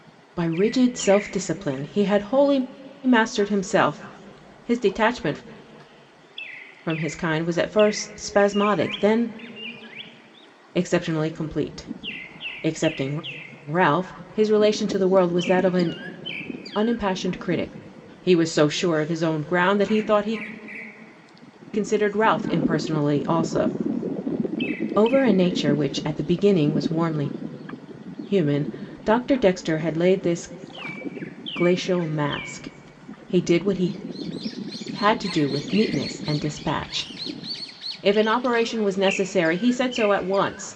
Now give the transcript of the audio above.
By rigid self-discipline he had wholly mastered himself. His detachment from his kind was at first spasmodic, then exceptionally complete. Excepting Ralph, his relation to the world was that of an unimpassioned critic. He was so sure of his own ground that he thought he considered Ralph impersonally also. Over a nature which at the beginning was warmly human, Dr. Dexter had laid this glacial mask. He did what he had to do with neatness and dispatch. If an operation was necessary, he said so at once.